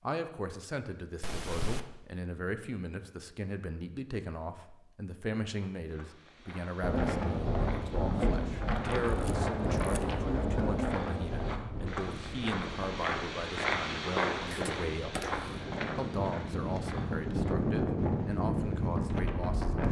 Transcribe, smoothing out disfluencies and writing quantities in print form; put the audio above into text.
I of course assented to this proposal, and in a very few minutes the skin had been neatly taken off, and the famishing natives began a ravenous meal of the clawed flesh. Terror of the sudden charge proved too much for Mahina, and both he and the carbide were by this time well on their way up. Wild dogs are also very destructive, and often cause great losses of